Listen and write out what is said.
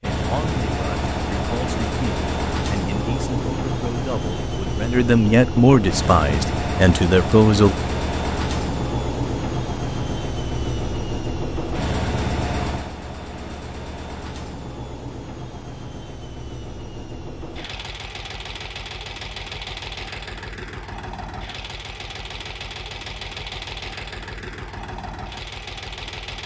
A long rerun recalls repeat, an indecent overthrow double would render them yet more despised, and to their foes